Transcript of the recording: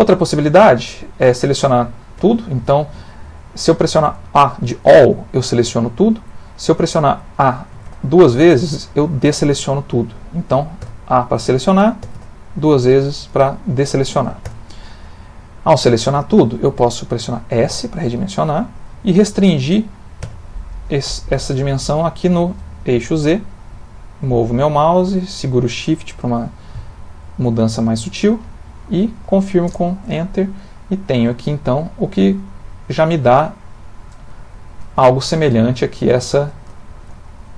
Outra possibilidade é selecionar tudo. Então, se eu pressionar A de All, eu seleciono tudo. Se eu pressionar A 2 vezes, eu desseleciono tudo. Então, A para selecionar, 2 vezes para desselecionar. Ao selecionar tudo, eu posso pressionar S para redimensionar e restringir essa dimensão aqui no eixo Z. Movo meu mouse, seguro o Shift para uma mudança mais sutil e confirmo com Enter. E tenho aqui então o que já me dá algo semelhante aqui a essa